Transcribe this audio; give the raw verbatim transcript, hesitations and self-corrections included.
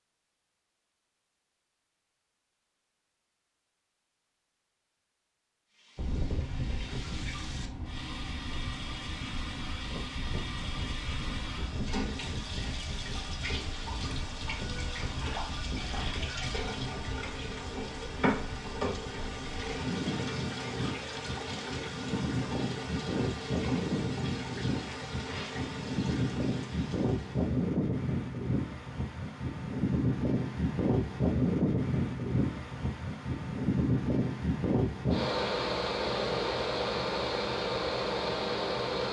(no speech)